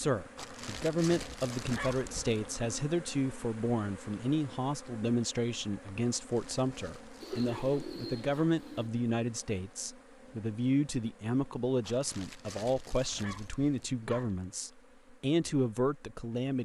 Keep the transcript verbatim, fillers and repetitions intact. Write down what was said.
Sir, the government of the Confederate States has hitherto forborne from any hostile demonstration against Fort Sumter, in the hope that the government of the United States, with a view to the amicable adjustment of all questions between the two governments, and to avert the calamity